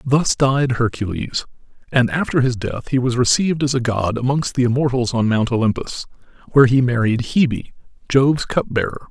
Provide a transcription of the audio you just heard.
Thus died Hercules, and after his death he was received as a god amongst the immortals on Mount Olympus, where he married Hebe, Jove's cupbearer.